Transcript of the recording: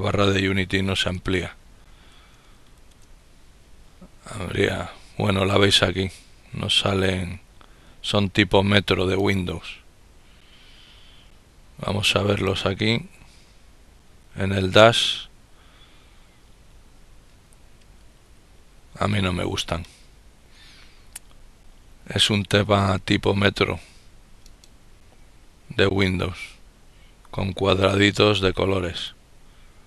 barra de Unity no se amplía. Bueno, la veis aquí, nos salen, son tipo metro de Windows. Vamos a verlos aquí en el dash. A mí no me gustan. Es un tema tipo metro de Windows con cuadraditos de colores.